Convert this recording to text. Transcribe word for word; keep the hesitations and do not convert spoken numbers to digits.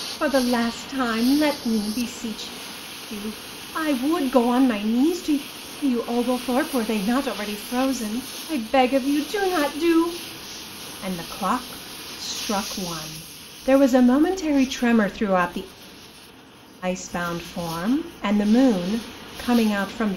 For the last time, let me beseech you. I would go on my knees to you, Oglethorpe, were they not already frozen. I beg of you, do not do. And the clock struck one. There was a momentary tremor throughout the icebound form, and the moon, coming out from